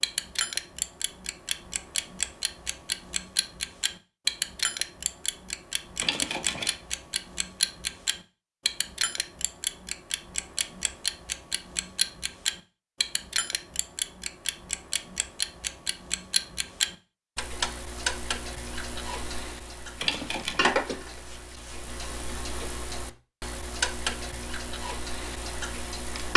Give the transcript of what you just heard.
(no speech)